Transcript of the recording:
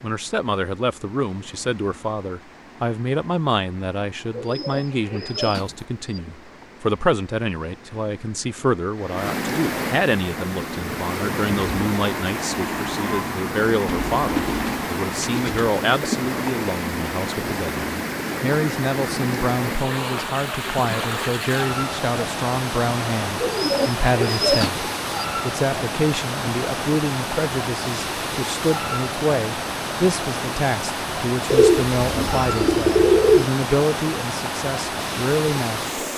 When her stepmother had left the room, she said to her father, "I have made up my mind that I should like my engagement to Giles to continue, for the present at any rate, till I can see further what I ought to do." Had any of them looked in upon her during those moonlight nights which preceded the burial of her father, they would have seen the girl absolutely alone in the house with the dead man. Mary's Nevelson brown pony was hard to quiet until Jerry reached out a strong brown hand and patted its head. Its application and the uprooting of prejudices which stood in its way, this was the task to which Mr. Mill applied himself, with an ability and success rarely matched